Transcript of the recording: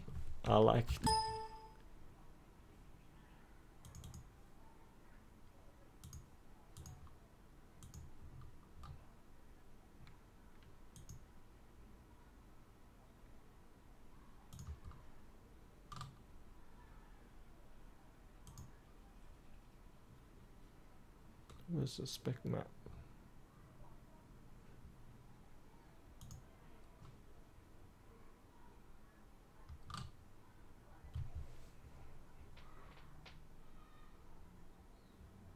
I like it. Where's the spec map?